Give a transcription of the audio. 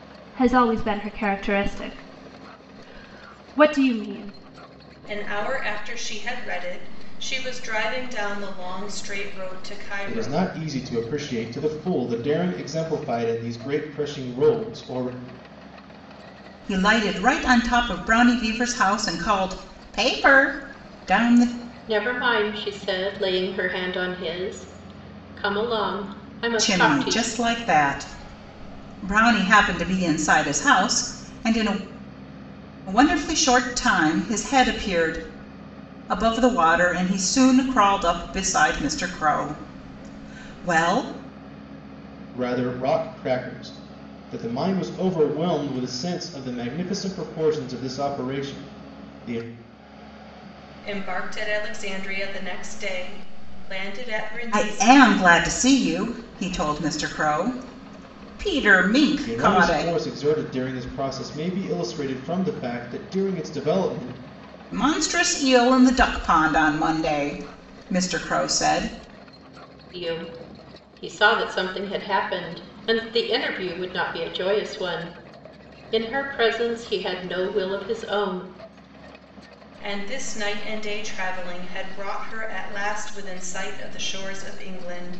has always been her characteristic. What do you mean? An hour after she had read it, she was driving down the long, straight road to Cairo. It is not easy to appreciate to the full the daring exemplified in these great crushing roads, or... He lighted right on top of Brownie Beaver's house and called, "Paper!" down the... "Never mind," she said, laying her hand on his. "Come along. I must talk to you." Just like that. Brownie happened to be inside his house, and in a wonderfully short time his head appeared above the water, and he soon crawled up beside Mr. Crow. "Well?" "Rather rock crackers." But the mind was overwhelmed with a sense of the magnificent proportions of this operation. They embarked at Alexandria the next day, landed at Brindisi. "I am glad to see you," he told Mr. Crow. Peter Mink caught it. The enormous force exerted during this process may be illustrated from the fact that during its development... "Monstrous eel in the duck pond on Monday," Mr. Crow said. He saw that something had happened, and that the interview would not be a joyous one. In her presence he had no will of his own, and this night and day traveling had brought her at last within sight of the shores of England.